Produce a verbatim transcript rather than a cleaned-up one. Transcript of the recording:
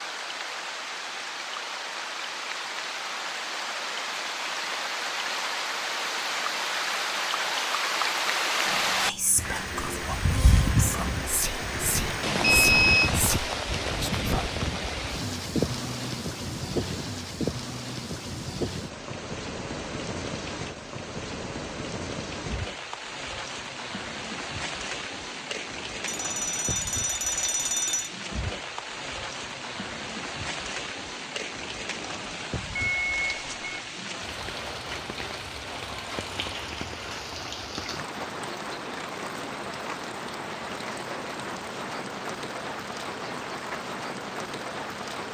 (no speech)